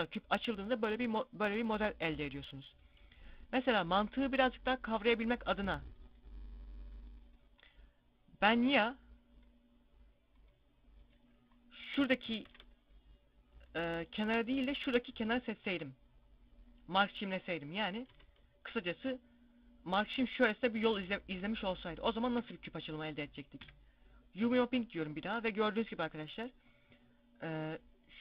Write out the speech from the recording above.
küp açıldığında böyle bir model elde ediyorsunuz. Mesela mantığı birazcık daha kavrayabilmek adına ben ya şuradaki kenara değil de şuradaki kenara seçseydim, markçimleseydim, yani kısacası markçim şöylese bir yol izlemiş olsaydı, o zaman nasıl bir küp açılımı elde edecektik? UV mapping diyorum bir daha ve gördüğünüz gibi arkadaşlar